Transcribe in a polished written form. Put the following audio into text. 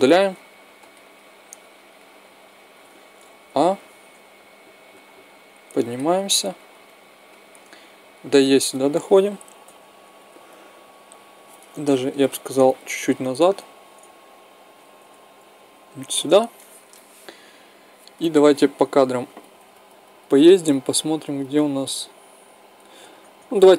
Удаляем. Поднимаемся. До Е сюда доходим. Даже, я бы сказал, чуть-чуть назад. Вот сюда. И давайте по кадрам поездим, посмотрим, где у нас... Ну, давайте